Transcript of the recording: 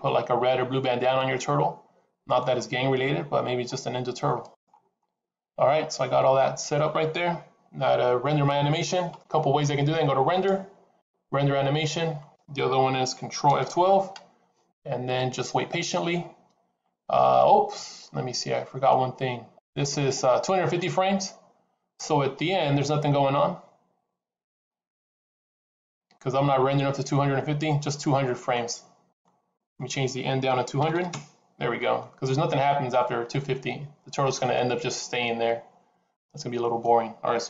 put like a red or blue bandana on your turtle. Not that it's gang related, but maybe it's just a Ninja Turtle. All right, so I got all that set up right there. Now to render my animation, a couple ways I can do that. I can go to render, render animation. The other one is Control F12, and then just wait patiently. Oops, let me see, I forgot one thing. This is 250 frames. So at the end, there's nothing going on, because I'm not rendering up to 250, just 200 frames. Let me change the end down to 200. There we go, because there's nothing happens after 250. The turtle's going to end up just staying there. That's going to be a little boring. All right, so